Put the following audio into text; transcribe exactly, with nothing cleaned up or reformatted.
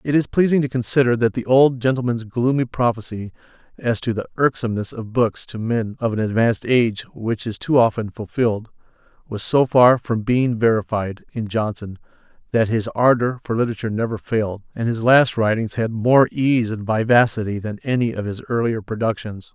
It is pleasing to consider that the old gentleman's gloomy prophecy as to the irksomeness of books to men of an advanced age, which is too often fulfilled, was so far from being verified in Johnson that his ardor for literature never failed, and his last writings had more ease and vivacity than any of his earlier productions.